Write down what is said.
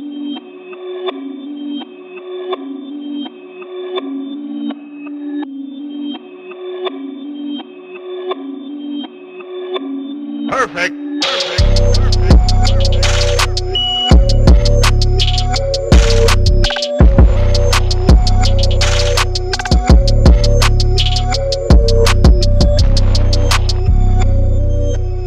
Perfect.